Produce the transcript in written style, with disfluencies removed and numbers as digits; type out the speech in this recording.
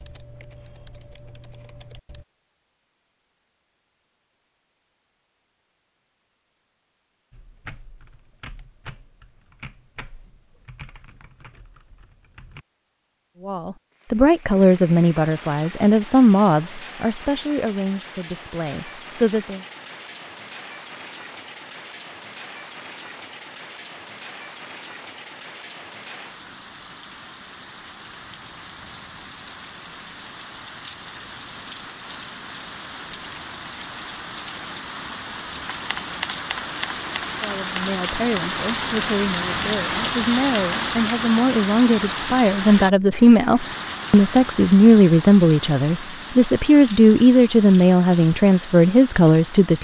Wall. The bright colors of many butterflies and of some moths are specially arranged for display so that they male periwinkle, Ricciolina ricciolata, is narrower and has a more elongated spire than that of the female. When the sexes nearly resemble each other, this appears due either to the male having transferred his colors to the